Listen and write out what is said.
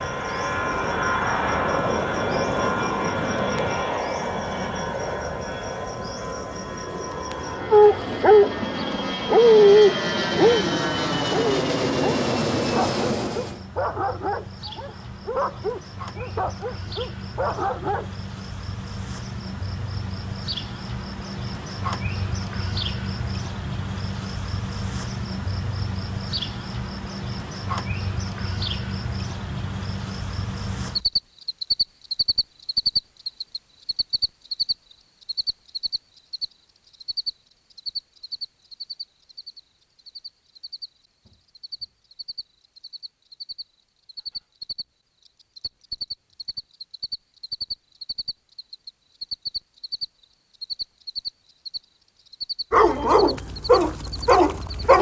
(no speech)